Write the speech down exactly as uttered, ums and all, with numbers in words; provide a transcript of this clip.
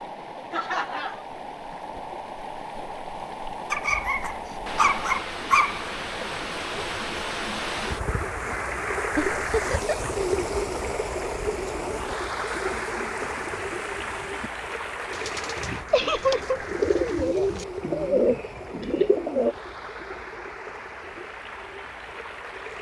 (no speech)